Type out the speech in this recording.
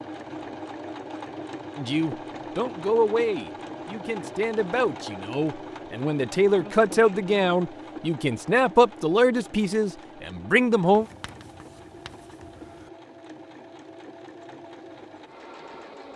And you, don't go away. You can stand about, you know. And when the tailor cuts out the gown, you can snap up the largest pieces and bring them home.